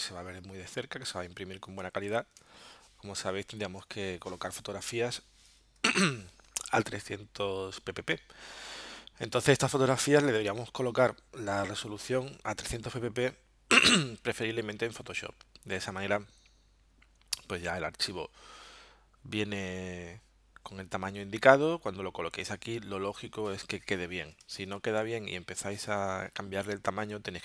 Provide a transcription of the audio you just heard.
se va a ver muy de cerca, que se va a imprimir con buena calidad. Como sabéis, tendríamos que colocar fotografías al 300 ppp. Entonces estas fotografías le deberíamos colocar la resolución a 300 ppp preferiblemente en Photoshop. De esa manera pues ya el archivo viene con el tamaño indicado. Cuando lo coloquéis aquí, lo lógico es que quede bien. Si no queda bien y empezáis a cambiarle el tamaño, tenéis